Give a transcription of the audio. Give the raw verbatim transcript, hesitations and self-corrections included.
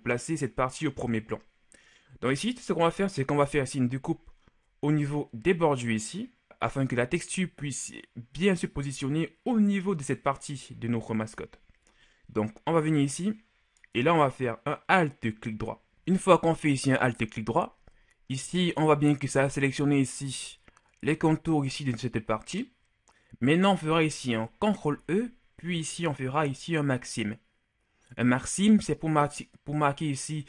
placer cette partie au premier plan. Donc ici, ce qu'on va faire, c'est qu'on va faire ici une découpe au niveau des bordures ici, afin que la texture puisse bien se positionner au niveau de cette partie de notre mascotte. Donc on va venir ici, et là on va faire un Alt clic droit. Une fois qu'on fait ici un Alt clic droit, ici on voit bien que ça a sélectionné ici les contours ici de cette partie. Maintenant on fera ici un contrôle E, puis ici on fera ici un maxime. Un maxime, c'est pour, mar pour marquer ici